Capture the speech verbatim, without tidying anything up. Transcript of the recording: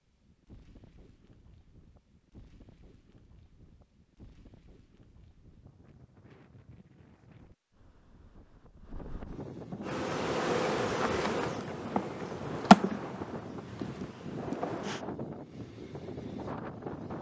(no speech)